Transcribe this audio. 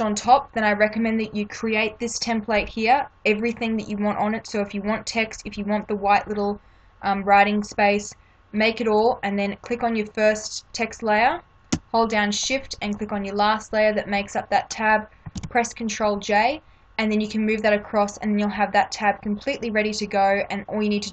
on top, then I recommend that you create this template here, everything that you want on it. So if you want text, if you want the white little writing space, make it all, and then click on your first text layer, hold down Shift and click on your last layer that makes up that tab, press Ctrl J, and then you can move that across, and then you'll have that tab completely ready to go, and all you need to